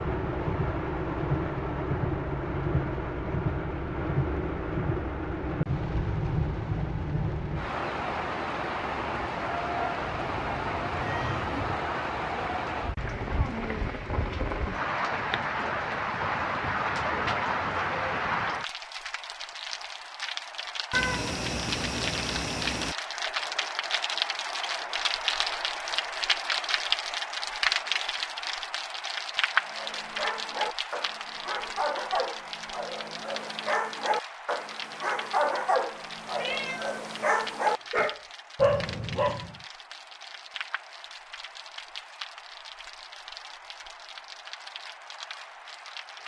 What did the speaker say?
(no speech)